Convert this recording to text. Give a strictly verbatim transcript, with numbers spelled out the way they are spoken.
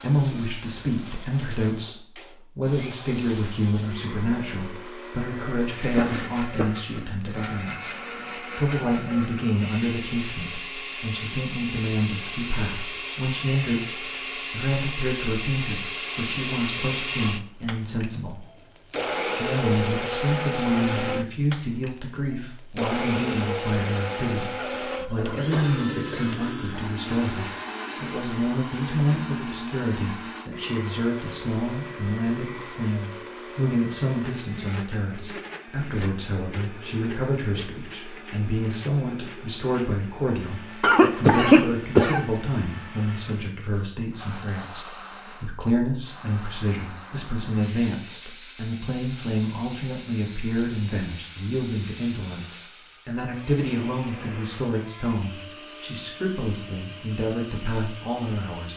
Emily wished to speak to end her doubts whether this figure were human or supernatural, but her courage failed as often as she attempted otherwise, till the light moved again under the casement, and she faintly demanded to be passed. When she entered, Grant appeared to have fainted, for she was quite still and insensible; and Emily, with a strength of mind that refused to yield to grief, while any duty required her pity, applied every means that seemed likely to restore her. It was in one of these moments of obscurity that she observed a small and lambent flame moving at some distance on the terrace. Afterwards, however, she recovered her speech, and being somewhat restored by a cordial, conversed for a considerable time on the subject of her estates and affairs, with clearness and precision. This person advanced, and the playing flame alternately appeared and vanished, yielding to indolence, and that activity alone could restore its tone. She scrupulously endeavored to pass all her hours